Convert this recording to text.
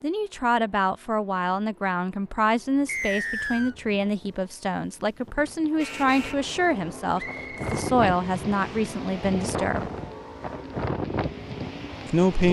Then you trot about for a while on the ground comprised in the space between the tree and the heap of stones, like a person who is trying to assure himself that the soil has not recently been disturbed. No pain.